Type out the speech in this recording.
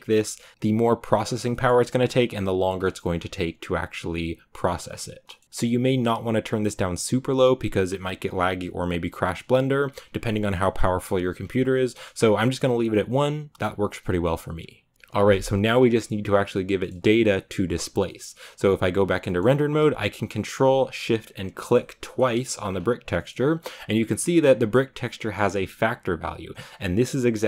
this, the more processing power it's going to take and the longer it's going to take to actually process it. So you may not want to turn this down super low because it might get laggy or maybe crash Blender, depending on how powerful your computer is. So I'm just going to leave it at 1. That works pretty well for me. Alright, so now we just need to actually give it data to displace. So if I go back into rendered mode, I can Control, Shift, and click twice on the brick texture, and you can see that the brick texture has a factor value, and this is exactly